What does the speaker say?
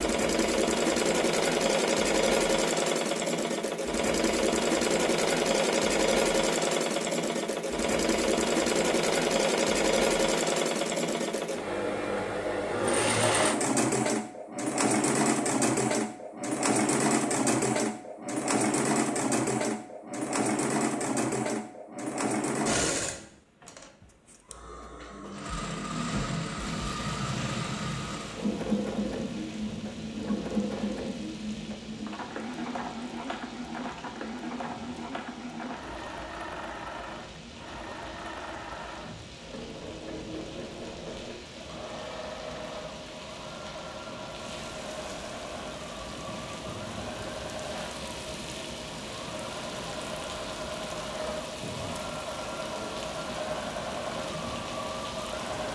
(no speech)